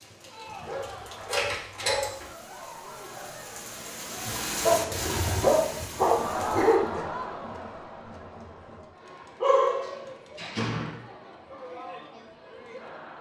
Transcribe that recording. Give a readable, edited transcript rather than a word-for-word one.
(no speech)